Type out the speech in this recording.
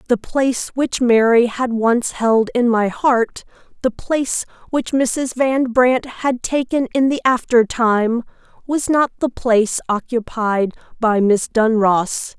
the place which Mary had once held in my heart, the place which Mrs. Van Brandt had taken in the aftertime, was not the place occupied by Miss Dunross.